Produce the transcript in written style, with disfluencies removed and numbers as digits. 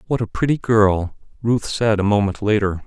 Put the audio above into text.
"What a pretty girl," Ruth said a moment later.